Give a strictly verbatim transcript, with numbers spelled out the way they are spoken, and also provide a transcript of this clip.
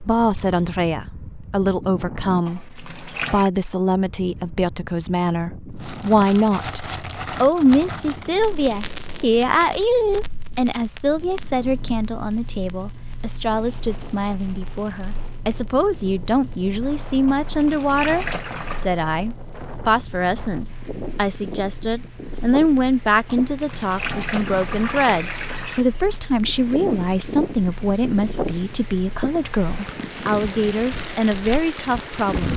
"Bah," said Andrea, a little overcome by the solemnity of Bertucco's manner. "Why not?" "Oh, Missy Sylvia, here I is!" And as Sylvia set her candle on the table, Estralla stood smiling before her. "I suppose you don't usually see much underwater?" said I. "Phosphorescence," I suggested, and then went back into the talk for some broken threads. For the first time, she realized something of what it must be to be a colored girl. Alligators and a very tough problem